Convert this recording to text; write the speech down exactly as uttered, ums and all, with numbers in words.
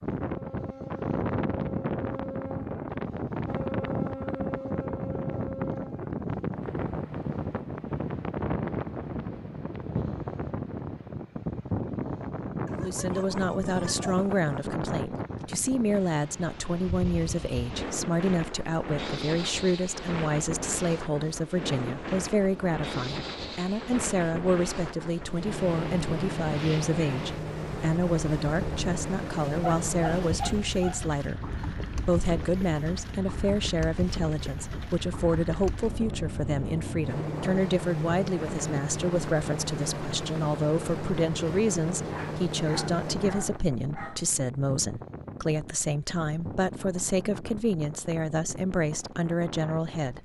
Lucinda was not without a strong ground of complaint. To see mere lads not twenty-one years of age, smart enough to outwit the very shrewdest and wisest slaveholders of Virginia, was very gratifying. Anna and Sarah were respectively twenty-four and twenty-five years of age. Anna was of a dark chestnut color, while Sarah was two shades lighter. Both had good manners and a fair share of intelligence, which afforded a hopeful future for them in freedom. Turner differed widely with his master with reference to this question, although, for prudential reasons, he chose not to give his opinion to said Mosen. At the same time, but for the sake of convenience they are thus embraced under a general head.